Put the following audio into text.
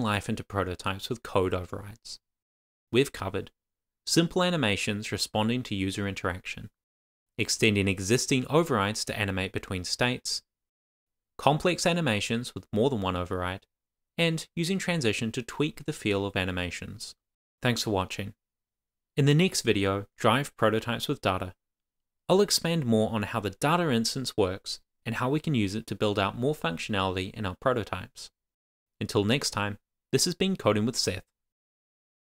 life into prototypes with code overrides. We've covered simple animations responding to user interaction, extending existing overrides to animate between states, complex animations with more than one override, and using transition to tweak the feel of animations. Thanks for watching. In the next video, Drive Prototypes with Data, I'll expand more on how the data instance works and how we can use it to build out more functionality in our prototypes. Until next time, this has been Coding with Seth.